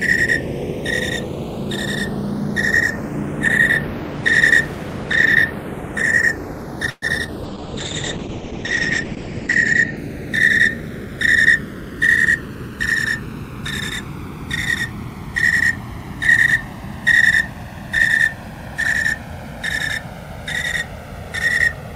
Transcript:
(no speech)